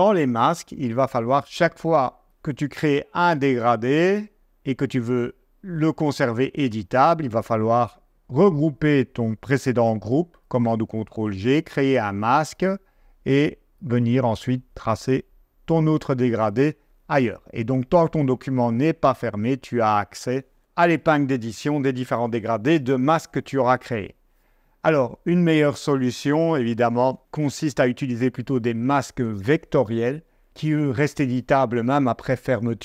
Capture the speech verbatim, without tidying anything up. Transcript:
Dans les masques, il va falloir chaque fois que tu crées un dégradé et que tu veux le conserver éditable, il va falloir regrouper ton précédent groupe, commande ou contrôle G, créer un masque et venir ensuite tracer ton autre dégradé ailleurs. Et donc, tant que ton document n'est pas fermé, tu as accès à l'épingle d'édition des différents dégradés de masques que tu auras créés. Alors, une meilleure solution, évidemment, consiste à utiliser plutôt des masques vectoriels qui, eux, restent éditables même après fermeture.